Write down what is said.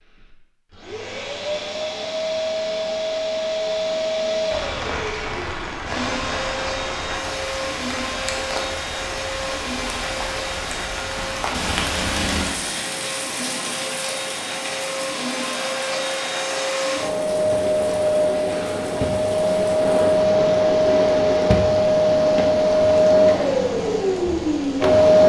(no speech)